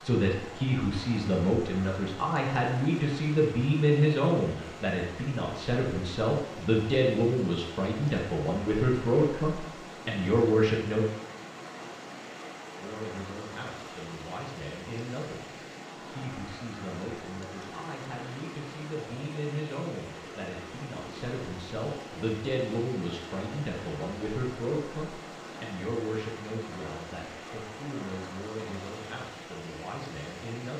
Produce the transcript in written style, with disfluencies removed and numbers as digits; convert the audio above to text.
so that he who sees the mote in another's eye had need to see the beam in his own, that it be not said of himself, the dead woman was frightened at the one with her throat cut. And your worship note, or in his own house, the wise man in another. He who sees the mote in another's eye had need to see the beam in his own, that it be not said of himself, the dead woman was frightened at the one with her throat cut. And your worship knows well that the fool knows more in his own house than the wise man in another.